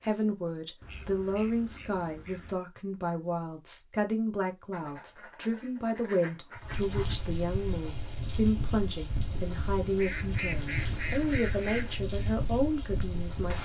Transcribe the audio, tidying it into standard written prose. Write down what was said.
Heavenward, the lowering sky was darkened by wild, scudding black clouds, driven by the wind, through which the young moon seemed plunging and hiding her contempt, only of a nature that her own good news might